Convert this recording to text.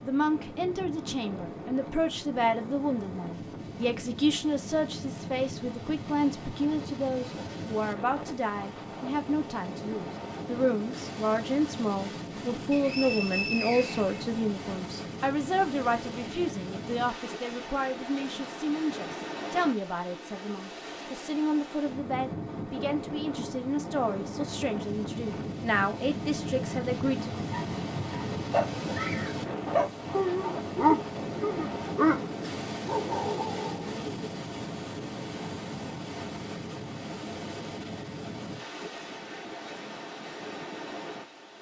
The monk entered the chamber and approached the bed of the wounded man. The executioner searched his face with the quick glance peculiar to those who are about to die and have no time to lose. The rooms, large and small, were full of noblemen in all sorts of uniforms. I reserve the right of refusing if the office they required of me should seem unjust. Tell me about it, said the monk, who, sitting on the foot of the bed, began to be interested in a story so strangely introduced. Now 8 districts had agreed to...